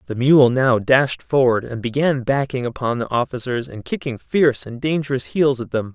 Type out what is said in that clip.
The mule now dashed forward and began backing upon the officers and kicking fierce and dangerous heels at them.